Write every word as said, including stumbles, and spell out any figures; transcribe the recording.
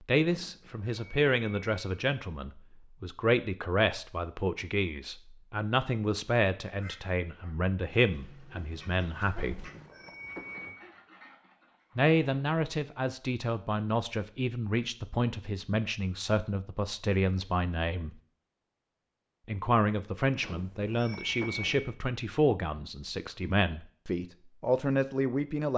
Davis, from his appearing in the dress of a gentleman, was greatly caressed by the Portuguese, and nothing was spared to entertain and render him and his men happy. Nay, the narrative as detailed by Nozdrev even reached the point of his mentioning certain of the postillions by name. Inquiring of the Frenchmen, they learned that she was a ship of twenty four guns and sixty men, feet, alternately reaping a